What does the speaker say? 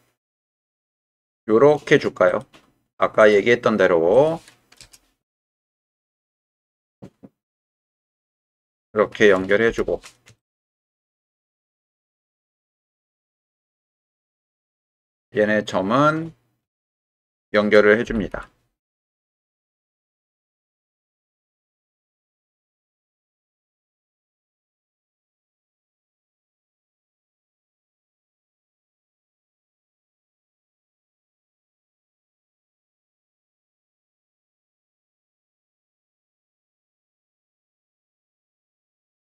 요렇게 줄까요? 아까 얘기했던 대로 이렇게 연결해주고, 얘네 점은 연결을 해줍니다.